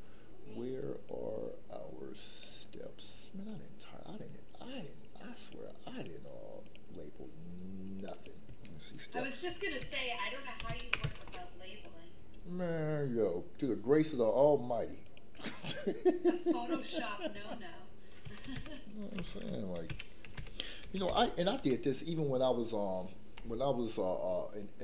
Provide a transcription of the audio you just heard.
Where are our steps? Man, I swear I didn't label nothing. I was just gonna say, I don't know how you work without labeling. Man, yo, to the grace of the Almighty. It's a Photoshop no-no. You know what I'm saying? Like, you know, I did this even when I was in